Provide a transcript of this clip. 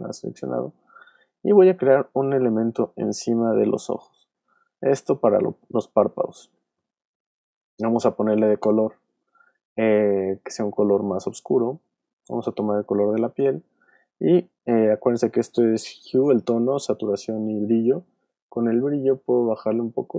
no ha seleccionado, y voy a crear un elemento encima de los ojos. Esto para los párpados. Vamos a ponerle de color, que sea un color más oscuro. Vamos a tomar el color de la piel y acuérdense que esto es hue, el tono, saturación y brillo. Con el brillo puedo bajarle un poco